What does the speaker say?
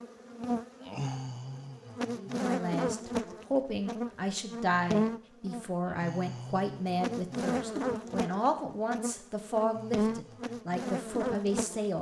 last, hoping I should die before I went quite mad with thirst, when all at once the fog lifted like the foot of a sail,